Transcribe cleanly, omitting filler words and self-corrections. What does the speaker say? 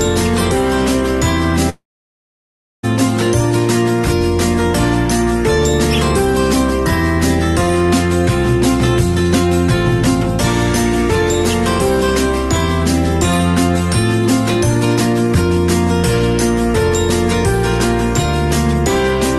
(no speech)